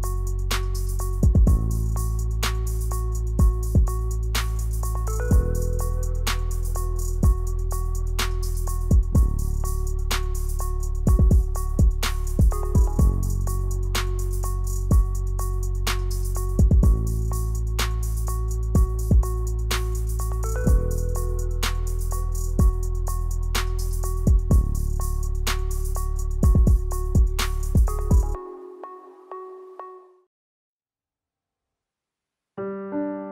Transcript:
(no speech)